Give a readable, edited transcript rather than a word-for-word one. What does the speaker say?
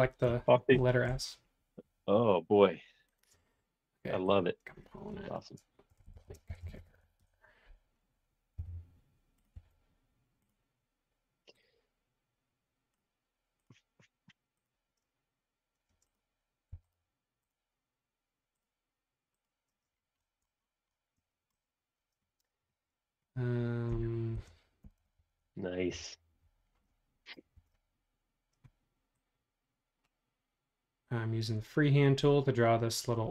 Like the letter S. Oh boy. Okay. I love it. Component. That's awesome. Nice. I'm using the freehand tool to draw this little